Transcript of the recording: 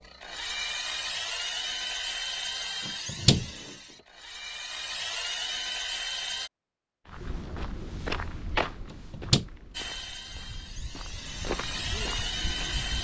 (no speech)